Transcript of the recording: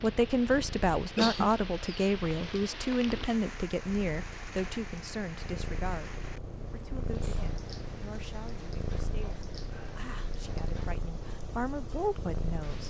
What they conversed about was not audible to Gabriel, who was too independent to get near, though too concerned to disregard. Or to allude to him, nor shall you if you stay with me. Ah, she added, brightening, Farmer Boldwood knows.